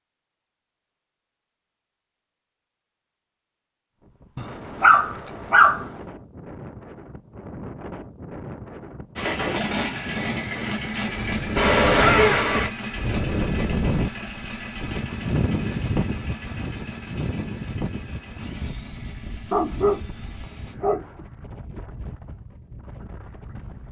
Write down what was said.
(no speech)